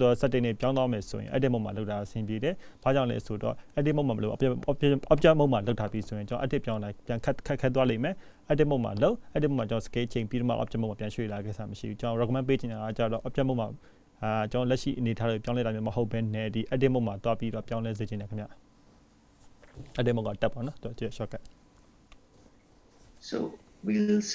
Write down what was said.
setting နဲ့ပြောင်းသွားမယ်ဆိုရင်အဲ့ဒီပုံမှာလောက်တာအဆင်ပြေတယ်။ဘာကြောင့်လဲဆိုတော့အဲ့ဒီပုံမှာမလို့ object ပုံမှာလောက်ထားပြီးဆိုရင်ကျွန်တော် edit ပြောင်းလိုက်ပြန်ခတ်သွားလိမ့်မယ်။ edit ပုံမှာလောက် edit ပုံမှာကျွန်တော် scale change ပြီးတော့မှ object ပုံမှာပြန်ရွှေ့လာခဲ့စားမရှိဘူး။ကျွန်တော် recommend ပေးချင်တာကကြတော့ object ပုံမှာကျွန်တော်လက်ရှိအနေထားတွေပြောင်းလဲတာမျိုးမဟုတ်ဘဲနဲ့ဒီ edit ပုံမှာတွားပြီးတော့ပြောင်းလဲစေချင်တယ်ခင်ဗျ။ edit ပုံကတက်ပါနော်။သူက shortcut. So we'll